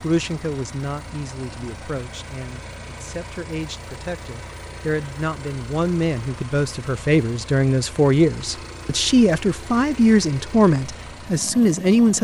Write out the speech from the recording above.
Grushenka was not easily to be approached, and, except her aged protector, there had not been one man who could boast of her favors during those 4 years. But she, after 5 years in torment, as soon as anyone said